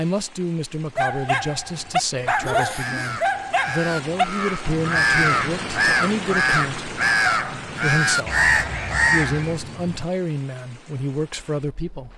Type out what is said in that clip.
I must do Mr. Macabre the justice to say, Travis began, that although he would appear not to have looked to any good account for himself, he is a most untiring man when he works for other people.